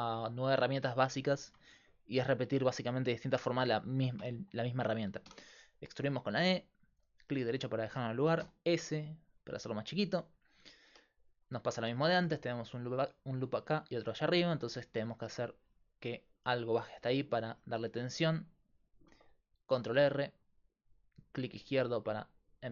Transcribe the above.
9 herramientas básicas y es repetir básicamente de distintas formas la misma herramienta. Extruimos con la E, clic derecho para dejarlo en el lugar, S para hacerlo más chiquito. Nos pasa lo mismo de antes, tenemos un loop acá y otro allá arriba, entonces tenemos que hacer que algo baje hasta ahí para darle tensión. Control R, clic izquierdo para